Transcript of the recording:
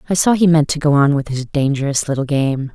I saw he meant to go on with his dangerous little game.